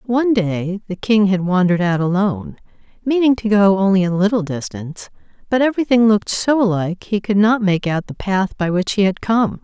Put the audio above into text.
One day the king had wandered out alone, meaning to go only a little distance, but everything looked so alike he could not make out the path by which he had come.